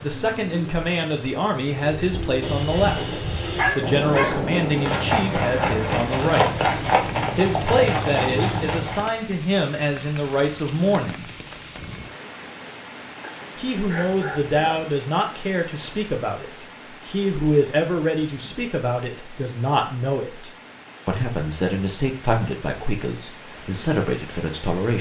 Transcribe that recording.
The second in command of the army has his place on the left. The general commanding in chief has his on the right. His place, that is assigned to him as in the rites of mourning. He who knows the Tao does not care to speak about it. He who is ever ready to speak about it does not know it. What happens that an estate founded by Quakers is celebrated for its toleration?